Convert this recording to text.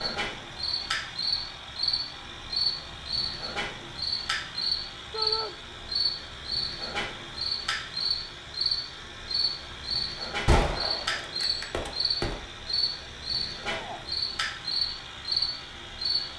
(no speech)